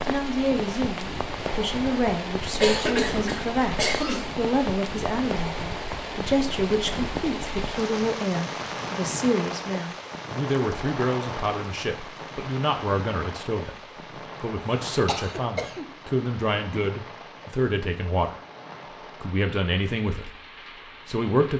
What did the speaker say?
Thénardier resumed, pushing the ray which served him as a cravat to the level of his outer wrapper, a gesture which completes the capable air of a serious man. "I knew there were 3 barrels of powder in the ship, but knew not where our gunner had stowed them. But with much search I found them, 2 of them dry and good, the 3rd had taken water. Could we have done anything with it? So we worked at